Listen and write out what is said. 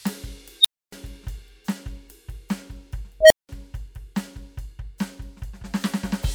(no speech)